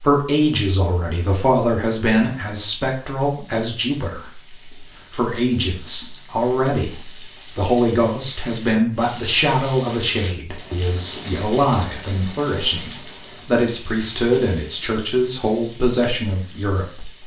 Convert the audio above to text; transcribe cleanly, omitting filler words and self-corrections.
For ages already the Father has been as spectral as Jupiter. For ages already the Holy Ghost has been but the shadow of a shade. He is yet alive and flourishing, that its priesthood and its churches hold possession of Europe.